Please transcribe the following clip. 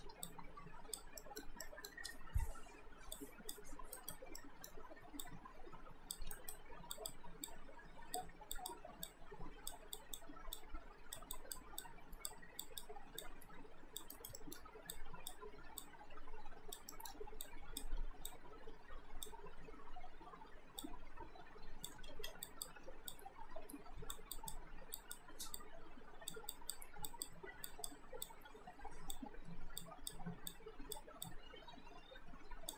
(no speech)